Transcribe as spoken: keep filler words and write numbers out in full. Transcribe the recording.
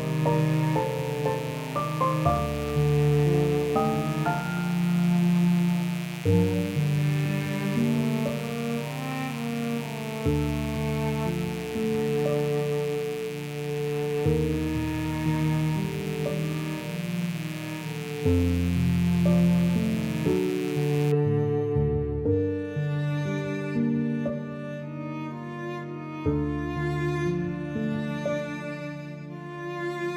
(no speech)